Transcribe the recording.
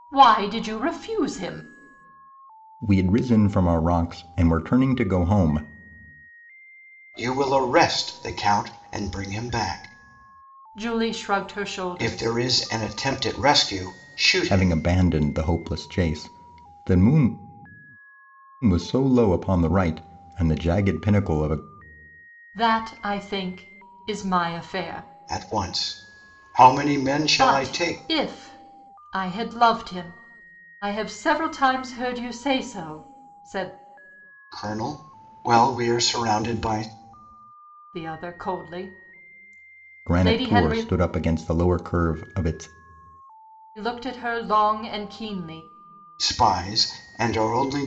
Why did you refuse him? We had risen from our rocks and were turning to go home. You will arrest the Count and bring him back. Julie shrugged her shoulders. If there is an attempt at rescue, shoot him. Having abandoned the hopeless chase, the moon was so low upon the right, and the jagged pinnacle of a... That, I think, is my affair. At once. How many men shall I take? If I had loved him. I have several times heard you say so, said... Colonel, well, we are surrounded by... The other coldly. Granite Tor stood up against the lower curve of its... He looked at her long and keenly. Spies, and are only